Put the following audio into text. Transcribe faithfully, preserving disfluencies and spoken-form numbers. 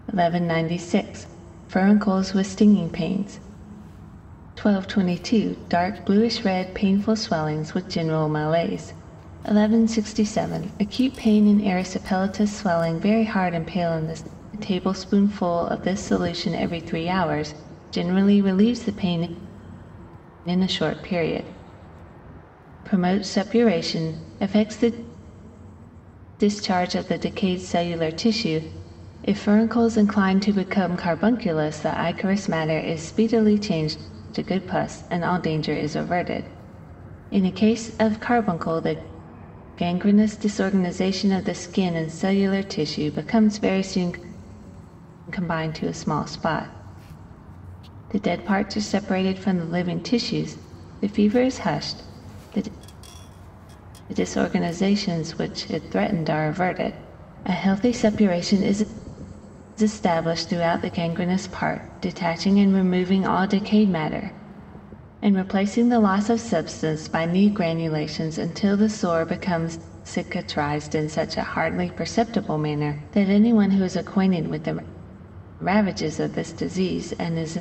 eleven ninety-six, furuncles with stinging pains. twelve twenty-two, dark bluish-red painful swellings with general malaise. eleven sixty-seven, acute pain in erysipelatous swelling very hard and pale in this. A tablespoonful of this solution every three hours generally relieves the pain in a short period. Promotes suppuration, affects the discharge of the decayed cellular tissue. If furuncles incline to become carbunculous, the ichorous matter is speedily changed to good pus and all danger is averted. In a case of carbuncle, the gangrenous disorganization of the skin and cellular tissue becomes very soon combined to a small spot. The dead parts are separated from the living tissues. The fever is hushed. The, the disorganizations which it threatened are averted. A healthy suppuration is established throughout the gangrenous part, detaching and removing all decayed matter, and replacing the loss of substance by new granulations until the sore becomes cicatrized in such a hardly perceptible manner that anyone who is acquainted with the ravages of this disease and is